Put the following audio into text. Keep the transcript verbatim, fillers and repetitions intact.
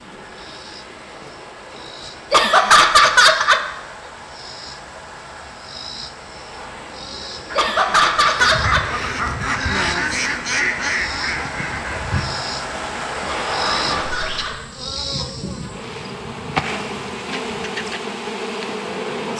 (no speech)